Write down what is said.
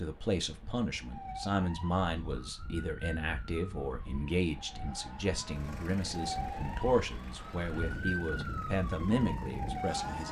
to the place of punishment, Simon's mind was either inactive or engaged in suggesting grimaces and contortions wherewith he was pantomimically expressing his